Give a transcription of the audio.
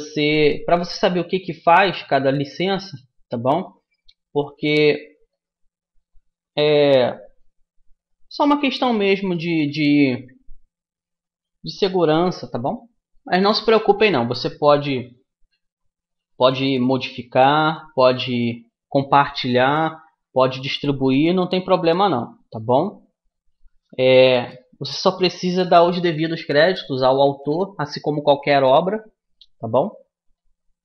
para você saber o que faz cada licença, tá bom? Porque é só uma questão mesmo de segurança, tá bom? Mas não se preocupem não, você pode modificar, pode compartilhar, pode distribuir, não tem problema não, tá bom? Você só precisa dar os devidos créditos ao autor, assim como qualquer obra, tá bom?